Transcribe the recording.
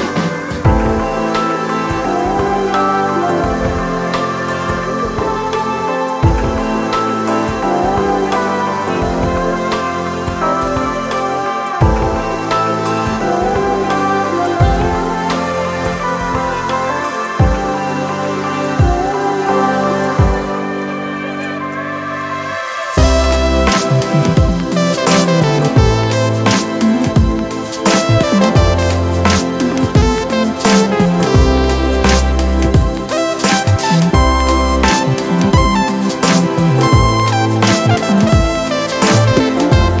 (no speech)